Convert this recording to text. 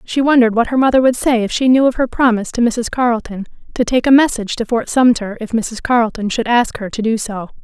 She wondered what her mother would say if she knew of her promise to Mrs. Carleton to take a message to Fort Sumter if Mrs. Carleton should ask her to do so.